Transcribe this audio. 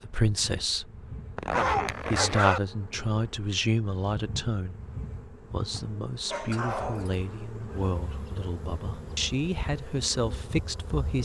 The princess. He started and tried to resume a lighter tone. Was the most beautiful lady in the world, little Bubba. She had herself fixed for his